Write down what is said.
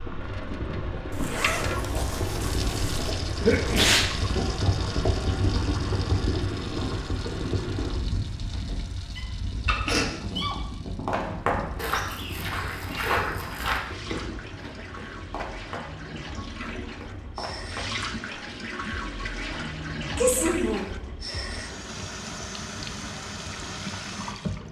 (no speech)